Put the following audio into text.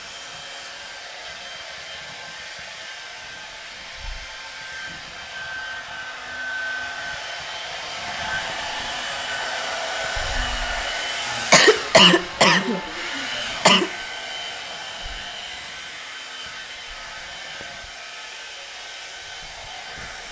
(no speech)